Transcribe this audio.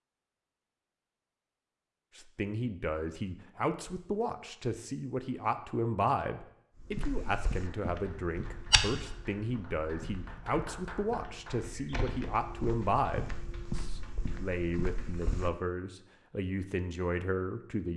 Thing he does, he outs with the watch to see what he ought to imbibe. If you ask him to have a drink, first thing he does, he outs with the watch to see what he ought to imbibe. Lay with mid-lovers, a youth enjoyed her to the